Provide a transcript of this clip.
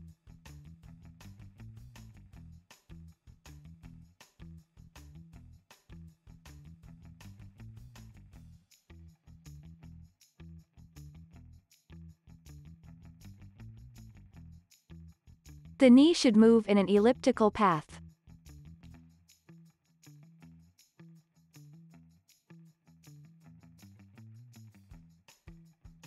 The knee should move in an elliptical path.